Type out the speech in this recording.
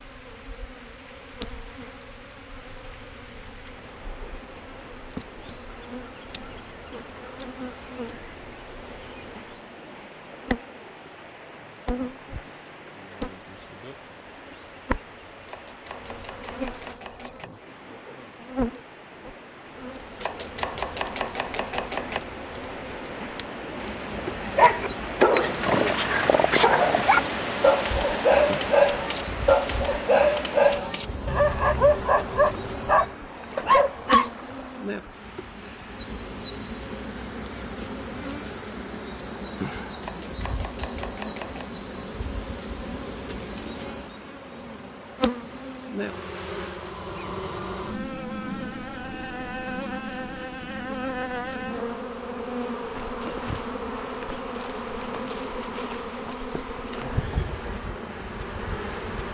(no speech)